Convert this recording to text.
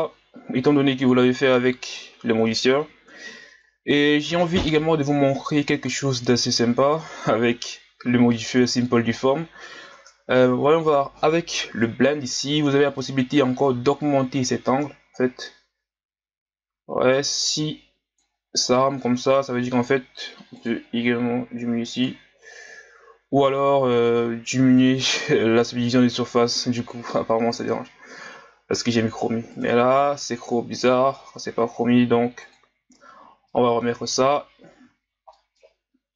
étant donné que vous l'avez fait avec le Moisture. Et j'ai envie également de vous montrer quelque chose d'assez sympa avec le modifier Simple Deform. Voyons voir, avec le blend ici, vous avez la possibilité encore d'augmenter cet angle. En fait, ouais, si ça rame comme ça veut dire qu'en fait, on peut également diminuer ici. Ou alors diminuer la subdivision des surfaces, du coup, apparemment ça dérange. Parce que j'ai mis chromie. Mais là, c'est trop bizarre, c'est pas chromie, donc on va remettre ça.